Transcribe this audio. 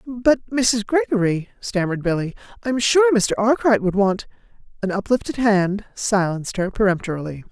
"But, Mrs. Greggory," stammered Billy, "I'm sure Mr. Arkwright would want—" An uplifted hand silenced her peremptorily.